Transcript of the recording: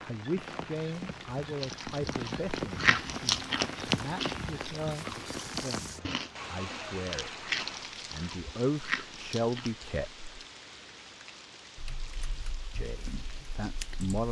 I wish, Jane, I were a trifle better to match with her strength. I swear it, and the oath shall be kept. Jane, that moral